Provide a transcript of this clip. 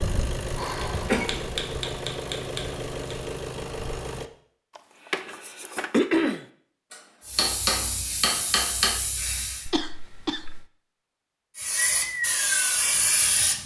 (no speech)